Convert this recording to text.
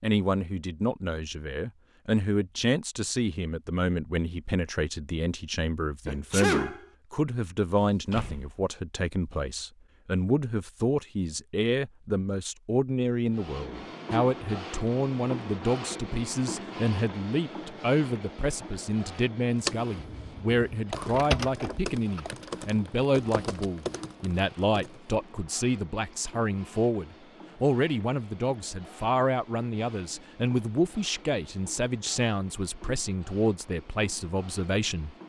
anyone who did not know Javert, and who had chanced to see him at the moment when he penetrated the antechamber of the infirmary, could have divined nothing of what had taken place, and would have thought his air the most ordinary in the world. How it had torn one of the dogs to pieces, and had leaped over the precipice into Dead Man's Gully, where it had cried like a pickaninny, and bellowed like a bull. In that light, Dot could see the blacks hurrying forward. Already one of the dogs had far outrun the others, and with wolfish gait and savage sounds was pressing towards their place of observation.